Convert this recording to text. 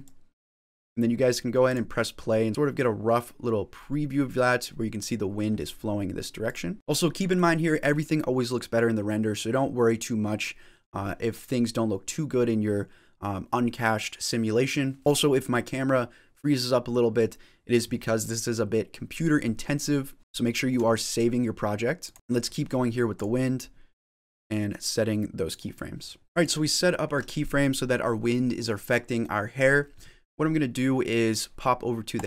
And then you guys can go ahead and press play and sort of get a rough little preview of that where you can see the wind is flowing in this direction. Also, keep in mind here, everything always looks better in the render, so don't worry too much if things don't look too good in your uncached simulation. Also, if my camera freezes up a little bit, it is because this is a bit computer intensive, so make sure you are saving your project. Let's keep going here with the wind and setting those keyframes. All right, so we set up our keyframe so that our wind is affecting our hair. What I'm going to do is pop over to the